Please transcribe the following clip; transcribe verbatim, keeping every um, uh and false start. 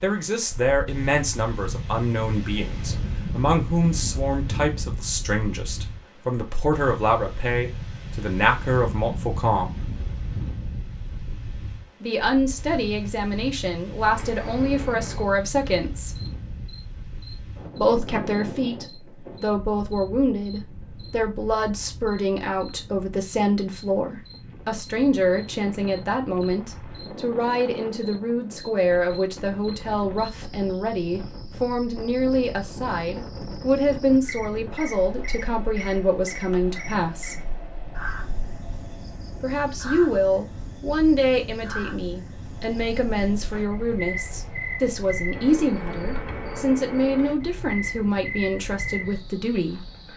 There exist there immense numbers of unknown beings, among whom swarm types of the strangest, from the porter of La Rapée to the knacker of Montfaucon. The unsteady examination lasted only for a score of seconds. Both kept their feet, though both were wounded, their blood spurting out over the sanded floor. A stranger, chancing at that moment to ride into the rude square of which the Hotel Rough and Ready formed nearly a side, would have been sorely puzzled to comprehend what was coming to pass. Perhaps you will one day imitate me and make amends for your rudeness. This was an easy matter, since it made no difference who might be entrusted with the duty.